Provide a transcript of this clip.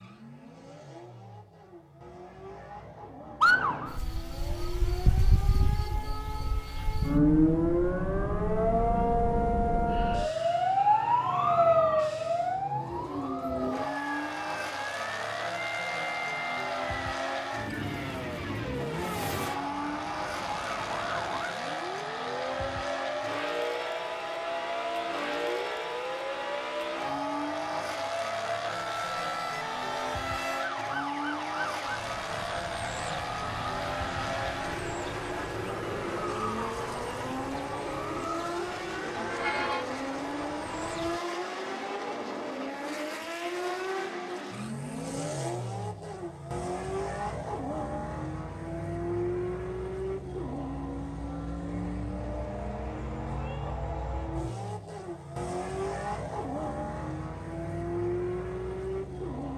(no speech)